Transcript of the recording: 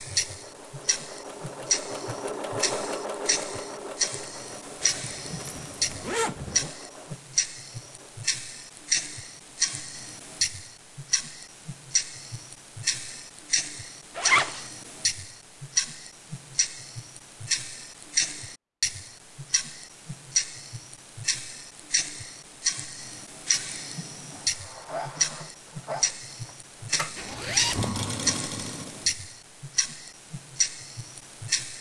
(no speech)